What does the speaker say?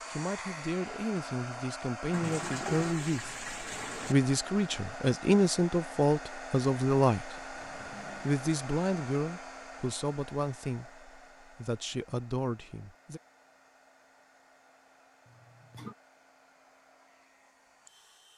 He might have dared anything with this companion of his early youth, with this creature as innocent of fault as of the light, with this blind girl who saw but one thing, that she adored him.